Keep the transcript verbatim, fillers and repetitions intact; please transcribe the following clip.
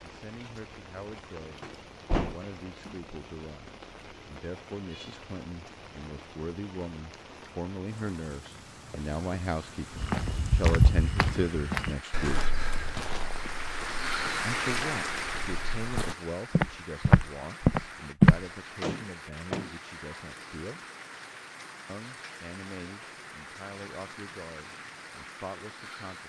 Penny heard the coward say that one of these sleepers arrived, and therefore Missus Clinton, the most worthy woman, formerly her nurse, and now my housekeeper, shall attend her thither next week. And for what? The attainment of wealth which she does not want, and the gratification of vanity which she does not feel? Young, animated, entirely off your guard, and thoughtless of consequences.